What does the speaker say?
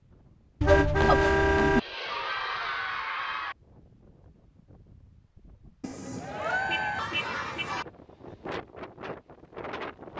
(no speech)